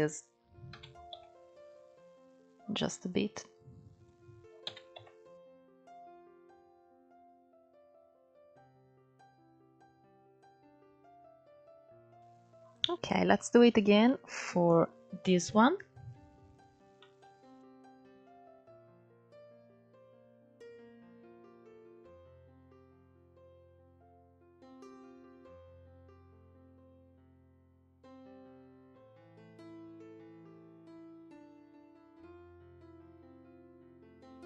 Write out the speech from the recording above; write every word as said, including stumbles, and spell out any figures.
is just a bit. Okay, let's do it again for this one.